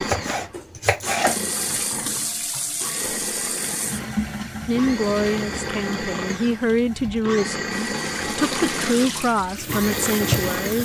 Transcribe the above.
In glorious campaign, he hurried to Jerusalem, took the true cross from its sanctuary,